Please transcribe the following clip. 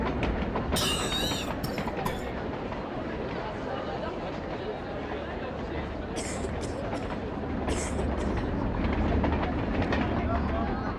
(no speech)